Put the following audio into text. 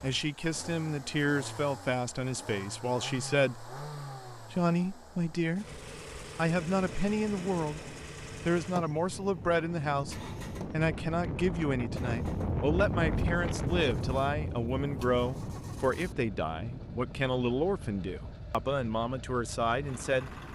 As she kissed him, the tears fell fast on his face while she said, "Johnny, my dear, I have not a penny in the world. There is not a morsel of bread in the house, and I cannot give you any tonight. Oh, let my parents live till I, a woman, grow, for if they die, what can a little orphan do?" Papa and Mama to her side and said,